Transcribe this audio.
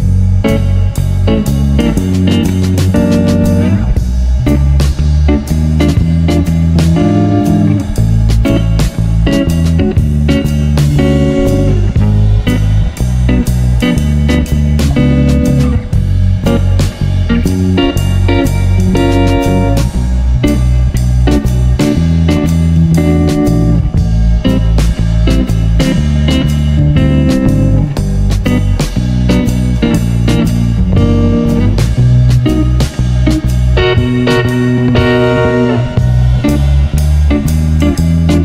(no speech)